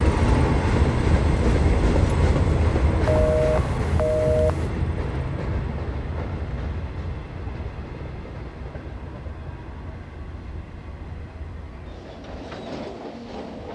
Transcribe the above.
(no speech)